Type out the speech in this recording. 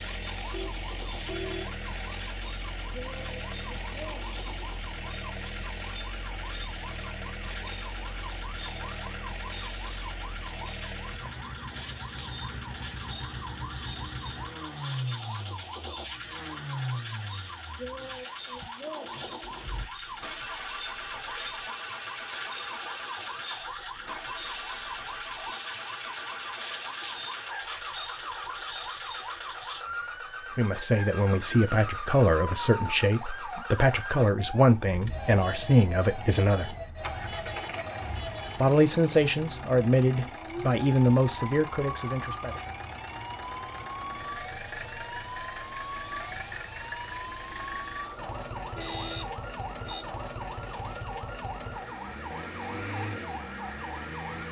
We must say that when we see a patch of color of a certain shape, the patch of color is one thing and our seeing of it is another. Bodily sensations are admitted by even the most severe critics of introspection.